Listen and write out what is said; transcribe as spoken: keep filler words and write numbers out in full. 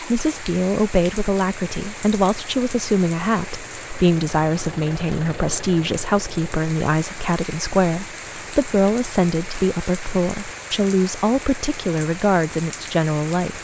Missus Steele obeyed with alacrity, and whilst she was assuming a hat, being desirous of maintaining her prestige as housekeeper in the eyes of Cadogan Square, the girl ascended to the upper floor, to lose all particular regards in its general light.